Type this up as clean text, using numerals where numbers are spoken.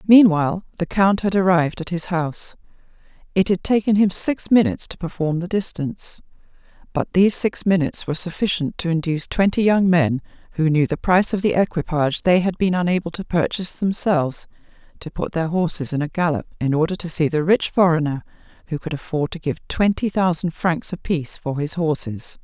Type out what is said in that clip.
Meanwhile, the Count had arrived at his house. It had taken him 6 minutes to perform the distance. But these 6 minutes were sufficient to induce 20 young men, who knew the price of the equipage they had been unable to purchase themselves, to put their horses in a gallop in order to see the rich foreigner who could afford to give 20,000 francs apiece for his horses.